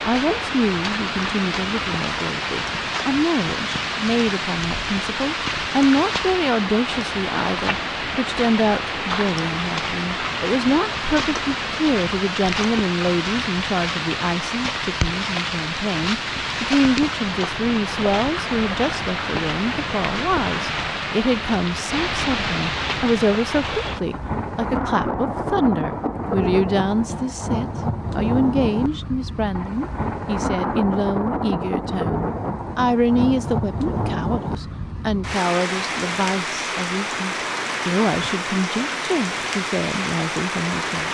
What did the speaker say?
I once knew, he continued a little more gravely, a marriage made upon that principle, and not very audaciously either, which turned out very unhappily. It was not perfectly clear to the gentlemen and ladies in charge of the ices, chickens, and champagne, between which of the three swells who had just left the room the quarrel was. It had come so suddenly, and was over so quickly, like a clap of thunder. "Will you dance this set? Are you engaged, Miss Brandon?" he said in low, eager tone. "Irony is the weapon of cowardice, and cowardice the vice of weakness." "So I should conjecture," she said, rising from her chair.